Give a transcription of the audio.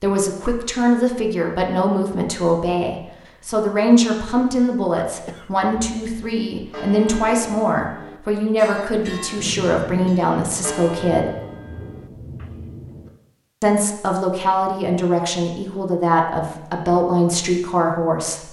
There was a quick turn of the figure, but no movement to obey. So the ranger pumped in the bullets, 1, 2, 3, and then twice more, for you never could be too sure of bringing down the Cisco Kid. Sense of locality and direction equal to that of a Beltline streetcar horse.